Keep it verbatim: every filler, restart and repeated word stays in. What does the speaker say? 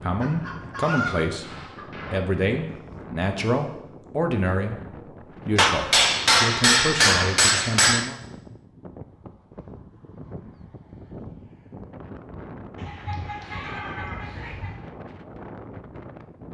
Common, commonplace, everyday, natural, ordinary, usual. So we can personalize to the sentiment.